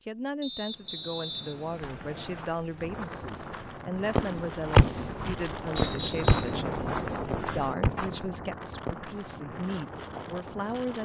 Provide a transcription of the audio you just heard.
She had not intended to go into the water, but she had donned her bathing suit, and Lieutenant Roselli, seated under the shade of the chimney, yard, which was kept scrupulously neat, where flowers